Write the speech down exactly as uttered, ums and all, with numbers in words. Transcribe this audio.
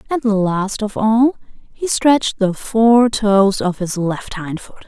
And last of all, he stretched the four toes of his left hind foot.